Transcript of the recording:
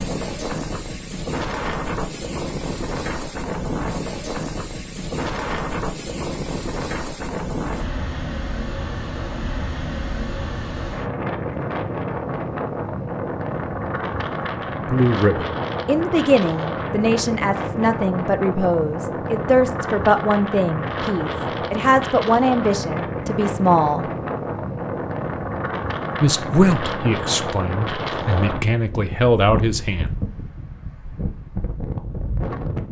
Blue Ribbon. In the beginning, the nation asks nothing but repose. It thirsts for but one thing, peace. It has but one ambition, to be small. Miss Gwilt, he exclaimed, and mechanically held out his hand.